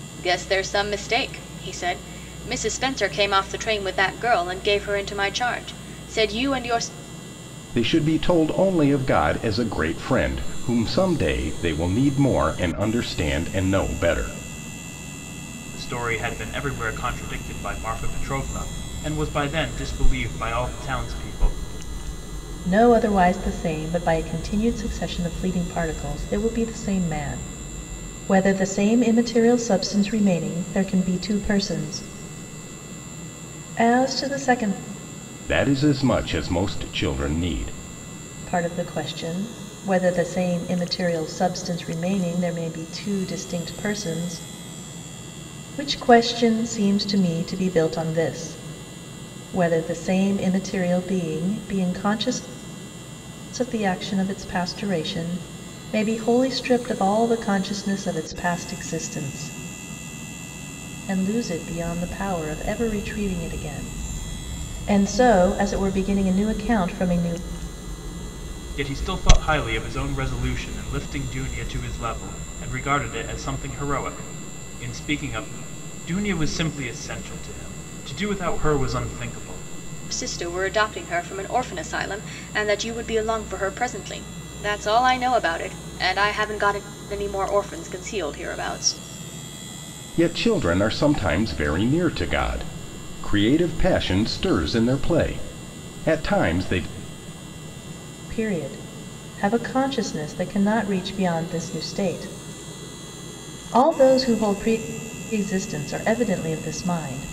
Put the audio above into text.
"Guess there's some mistake," he said. "Mrs. Spencer came off the train with that girl and gave her into my charge. Said you and your..." They should be told only of God as a great friend, whom someday they will need more and understand and know better. The story had been everywhere contradicted by Marfa Petrovna, and was by then disbelieved by all the townspeople. No otherwise the same, but by a continued succession of fleeting particles, it will be the same man. Whether the same immaterial substance remaining, there can be two persons. As to the second... That is as much as most children need. Part of the question, whether the same immaterial substance remaining, there may be two distinct persons, which question seems to me to be built on this: whether the same immaterial being conscious of the action of its past duration, may be wholly stripped of all the consciousness of its past existence, and lose it beyond the power of ever retrieving it again, and so, as it were, beginning a new account from a new... Yet he still thought highly of his own resolution in lifting Dunia to his level, and regarded it as something heroic. In speaking of Dunia was simply essential to him. To do without her was unthinkable. Sister were adopting her from an orphan asylum, and that you would be along for her presently. That's all I know about it, and I haven't got any more orphans concealed hereabouts. Yet children are sometimes very near to God. Creative passion stirs in their play. At times they... Period. Have a consciousness that cannot reach beyond this new state. All those who hold pre-existence are evidently of this mind.